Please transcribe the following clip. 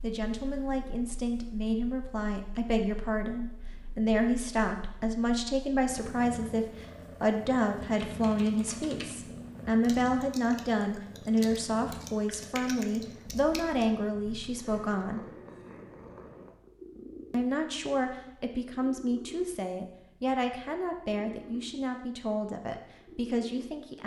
The gentleman-like instinct made him reply, "I beg your pardon," and there he stopped, as much taken by surprise as if a dove had flown in his face. Amabel had not done, and in her soft voice, firmly, though not angrily, she spoke on. "I am not sure it becomes me to say it, yet I cannot bear that you should not be told of it, because you think he